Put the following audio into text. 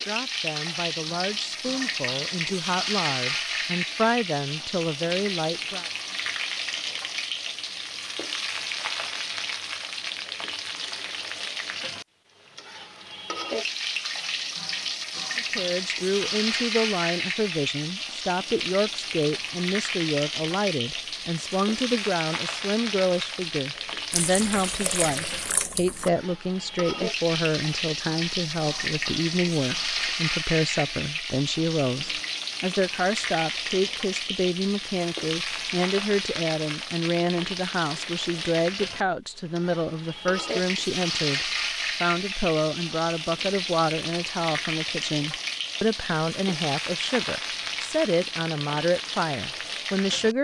Drop them by the large spoonful into hot lard and fry them till a very light brown. The carriage grew into the line of her vision, stopped at York's gate, and Mr. York alighted and swung to the ground a slim girlish figure, and then helped his wife. Kate sat looking straight before her until time to help with the evening work and prepare supper. Then she arose. As their car stopped, Kate kissed the baby mechanically, handed her to Adam, and ran into the house, where she dragged a couch to the middle of the first room she entered, found a pillow, and brought a bucket of water and a towel from the kitchen. Put 1.5 pounds of sugar. Set it on a moderate fire. When the sugar